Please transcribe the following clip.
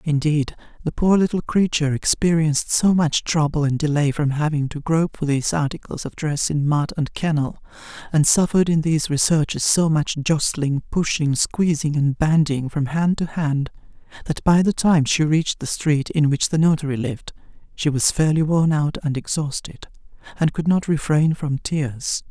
Indeed, the poor little creature experienced so much trouble and delay from having to grope for these articles of dress in mud and kennel, and suffered in these researches so much jostling, pushing, squeezing, and bandying from hand to hand, that by the time she reached the street in which the notary lived, she was fairly worn out and exhausted, and could not refrain from tears.